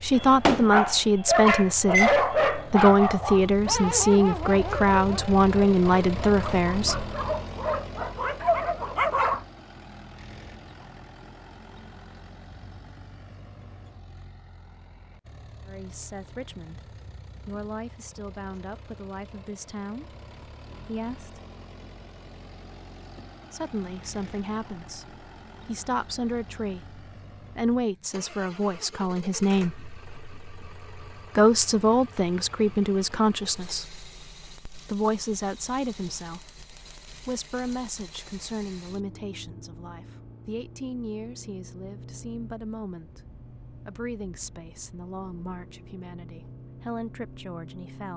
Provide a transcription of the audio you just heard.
She thought that the months she had spent in the city, the going to theaters and the seeing of great crowds wandering in lighted thoroughfares, Seth Richmond, your life is still bound up with the life of this town? He asked. Suddenly, something happens. He stops under a tree and waits as for a voice calling his name. Ghosts of old things creep into his consciousness. The voices outside of himself whisper a message concerning the limitations of life. The 18 years he has lived seem but a moment, a breathing space in the long march of humanity. Helen tripped George and he fell.